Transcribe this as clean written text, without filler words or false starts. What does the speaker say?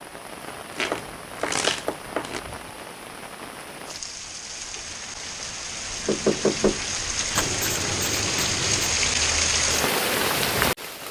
(no speech)